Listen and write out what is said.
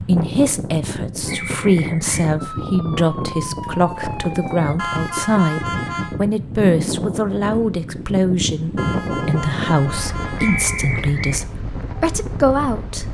In his efforts to free himself, he dropped his clock to the ground outside, when it burst with a loud explosion, and the house instantly Better go out.